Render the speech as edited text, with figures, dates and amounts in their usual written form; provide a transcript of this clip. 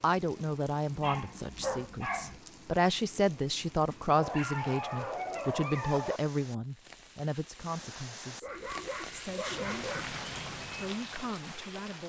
I don't know that I am fond of such secrets." But as she said this she thought of Crosbie's engagement, which had been told to every one, and of its consequences. Said she, "Till you come to Ratibor